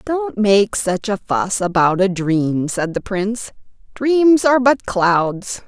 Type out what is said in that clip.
"Don't make such a fuss about a dream," said the prince. "Dreams are but clouds.